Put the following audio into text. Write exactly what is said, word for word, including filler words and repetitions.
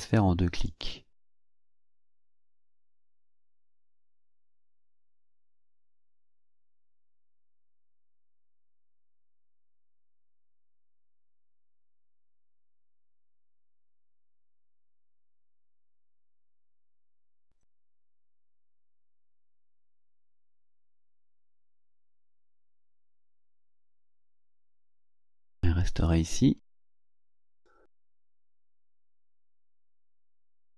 faire en deux clics. Elle restera ici.